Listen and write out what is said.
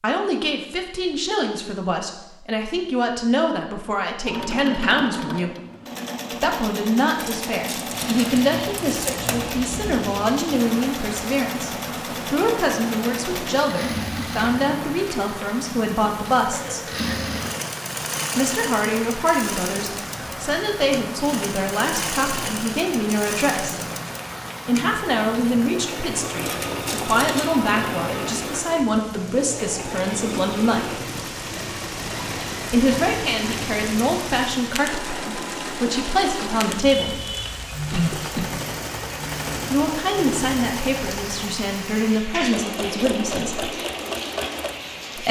I only gave 15 shillings for the was, and I think you ought to know that before I take 10 pounds from you." Beppo did not despair, and he conducted his search with considerable ingenuity and perseverance. Through a cousin who works with Gelder, he found out the retail firms who had bought the busts. Mr. Harding of Harding Brothers said that they had sold you their last copy, and he gave me your address. In half an hour we had reached Pitt Street, a quiet little backwater just beside one of the briskest currents of London life. In his right hand he carried an old-fashioned carpet fan, which he placed upon the table. "You will kindly sign that paper, Mr. Sandford, in the presence of these witnesses."